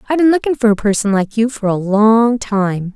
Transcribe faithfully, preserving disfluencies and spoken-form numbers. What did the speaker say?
I've been looking for a person like you for a long time.